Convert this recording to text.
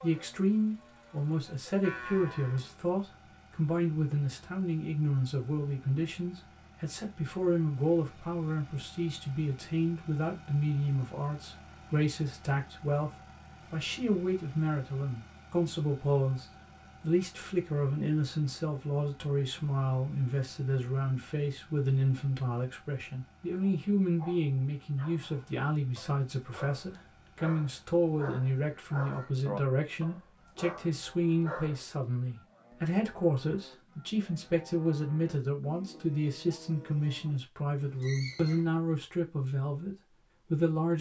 The extreme, almost ascetic purity of his thought, combined with an astounding ignorance of worldly conditions, had set before him a goal of power and prestige to be attained without the medium of arts, graces, tact, wealth, by sheer weight of merit alone. Constable paused. The least flicker of an innocent self-laudatory smile invested his round face with an infantile expression. The only human being making use of the alley besides the professor, coming stalwart and erect from the opposite direction, checked his swinging pace suddenly. At headquarters, the chief inspector was admitted at once to the assistant commissioner's private room. It was a narrow strip of velvet, with a large